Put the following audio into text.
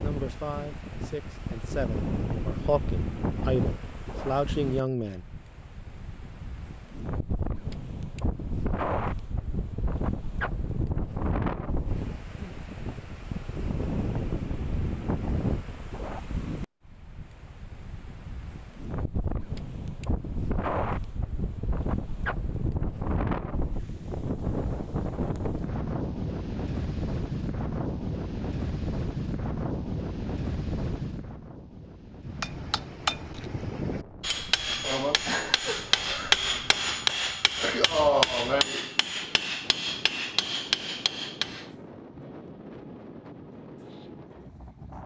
Numbers 5, 6, and 7 are hawking, idle, slouching young men. Oh, man.